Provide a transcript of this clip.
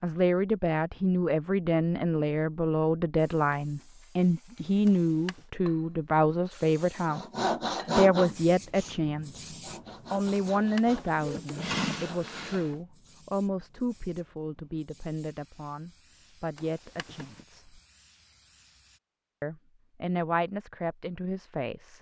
As Larry the Bat, he knew every den and lair below the dead line, and he knew, too, the Bowser's favorite house. There was yet a chance. Only 1 in 1,000, it was true, almost too pitiful to be depended upon, but yet a chance. And a whiteness crept into his face.